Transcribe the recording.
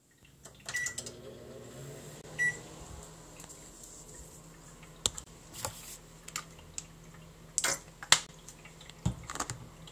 (no speech)